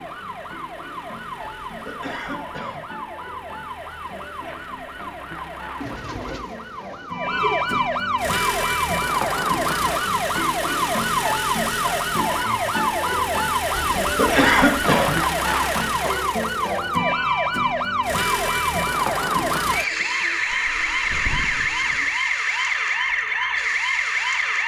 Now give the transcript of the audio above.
(no speech)